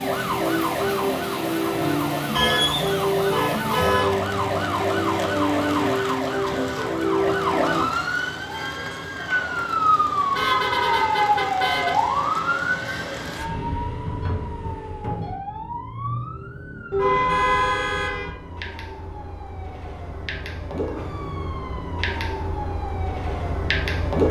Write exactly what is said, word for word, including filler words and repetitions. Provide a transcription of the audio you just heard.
(no speech)